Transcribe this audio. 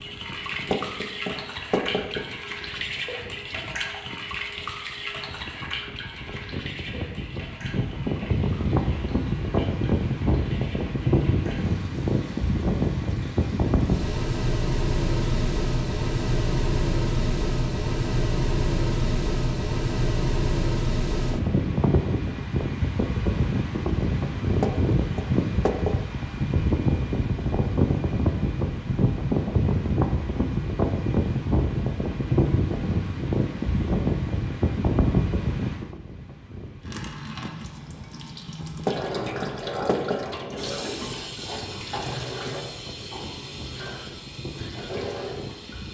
(no speech)